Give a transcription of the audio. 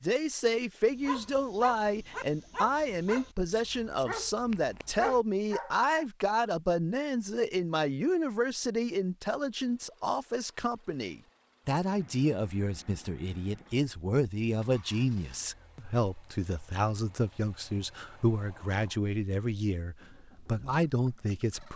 They say figures don't lie, and I am in possession of some that tell me I've got a bonanza in my University Intelligence Office Company. That idea of yours, Mr. Idiot, is worthy of a genius. Help to the thousands of youngsters who are graduated every year, but I don't think it's